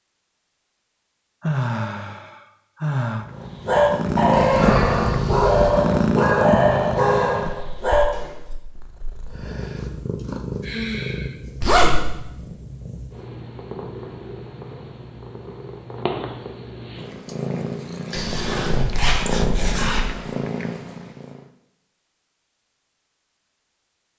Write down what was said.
(no speech)